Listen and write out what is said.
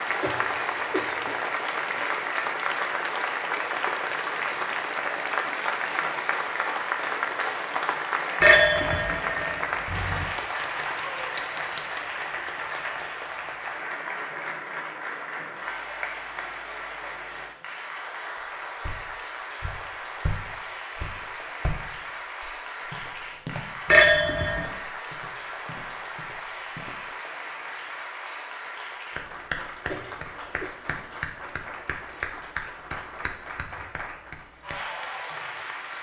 (no speech)